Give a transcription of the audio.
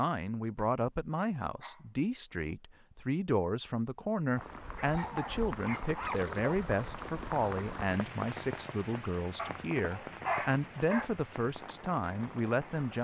sign we brought up at my house, D Street, 3 doors from the corner, and the children picked their very best for Polly and my 6 little girls to hear, and then for the first time we let them jump